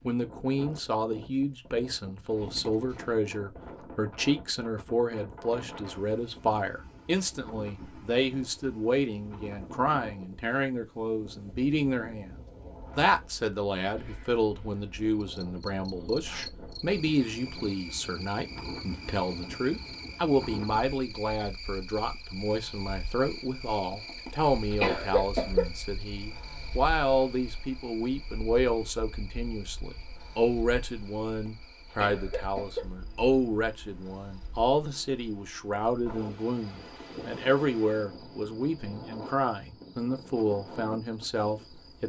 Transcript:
When the queen saw the huge basin full of silver treasure, her cheeks and her forehead flushed as red as fire. Instantly they who stood waiting began crying and tearing their clothes and beating their hands. "That," said the lad who fiddled when the Jew was in the bramble bush, "may be as you please, Sir Knight, and to tell the truth, I will be mightily glad for a drop to moisten my throat withal." "Tell me, old Talisman," said he, "why all these people weep and wail so continually?" "O wretched one!" cried the Talisman, "O wretched one!" All the city was shrouded in gloom, and everywhere was weeping and crying. Then the fool found himself at